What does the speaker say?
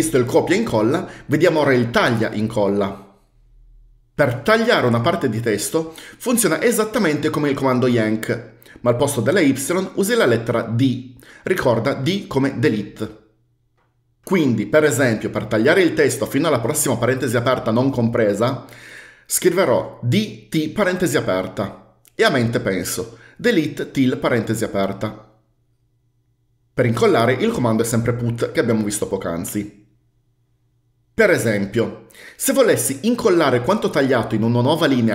Visto il copia e incolla, vediamo ora il taglia e incolla. Per tagliare una parte di testo funziona esattamente come il comando yank, ma al posto della Y usi la lettera D. Ricorda D come delete. Quindi, per esempio, per tagliare il testo fino alla prossima parentesi aperta non compresa, scriverò DT parentesi aperta e a mente penso delete til parentesi aperta. Per incollare il comando è sempre put che abbiamo visto poc'anzi. Per esempio, se volessi incollare quanto tagliato in una nuova linea